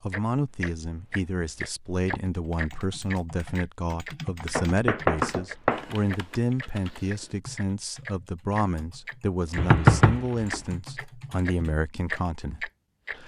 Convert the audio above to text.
of monotheism either is displayed in the one personal definite God of the Semitic races, or in the dim pantheistic sense of the Brahmins, there was not a single instance on the American continent.